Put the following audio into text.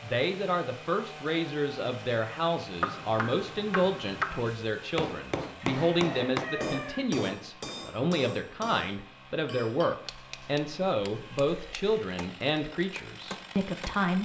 They that are the first raisers of their houses are most indulgent towards their children, beholding them as the continuance, not only of their kind, but of their work; and so both children and creatures.